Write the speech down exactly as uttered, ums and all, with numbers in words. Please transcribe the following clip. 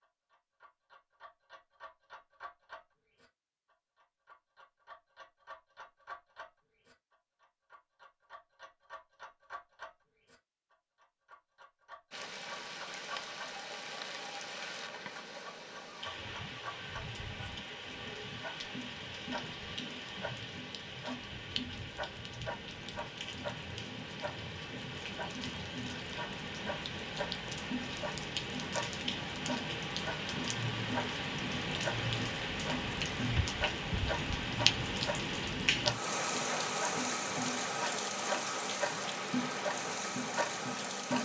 (no speech)